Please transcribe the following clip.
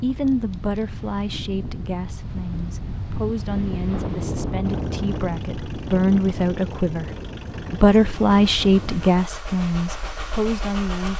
Even the butterfly-shaped gas flames posed on the ends of the suspended T-bracket burned without a quiver. Butterfly-shaped gas flames posed on the ends